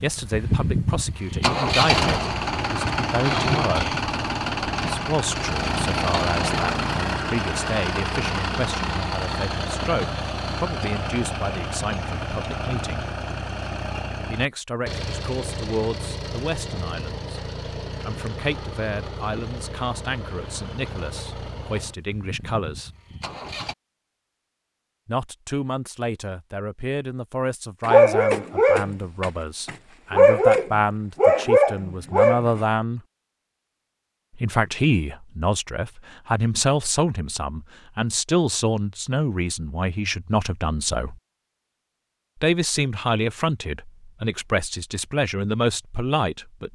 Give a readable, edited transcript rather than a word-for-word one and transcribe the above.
Yesterday, the public prosecutor even died of it. Is to be buried tomorrow. This was true so far as that on the previous day the official in question had a fatal stroke, probably induced by the excitement of the public meeting. He next directed his course towards the Western Islands, and from Cape de Verde Islands cast anchor at St. Nicholas, hoisted English colours. Not 2 months later, there appeared in the forests of Ryazan a band of robbers, and of that band the chieftain was none other than... In fact, he, Nozdrev, had himself sold him some, and still saw no reason why he should not have done so. Davis seemed highly affronted, and expressed his displeasure in the most polite but